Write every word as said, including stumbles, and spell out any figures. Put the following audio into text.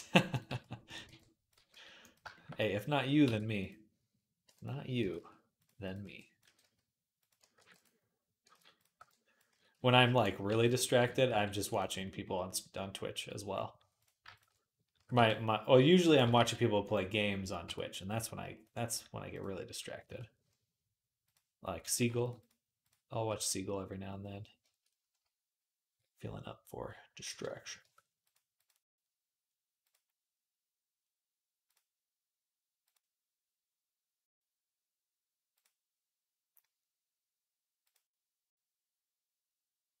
Hey, if not you, then me. Not you, then me. When I'm like really distracted, I'm just watching people on on Twitch as well. My my well, usually I'm watching people play games on Twitch, and that's when I that's when I get really distracted. Like Seagull, I'll watch Seagull every now and then. Feeling up for distraction.